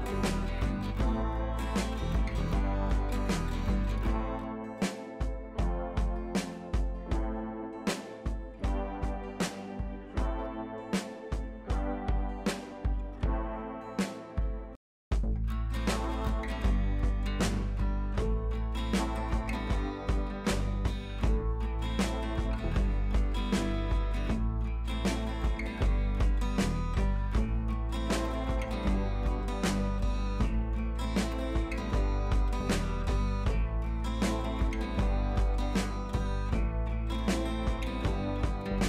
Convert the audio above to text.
(no speech)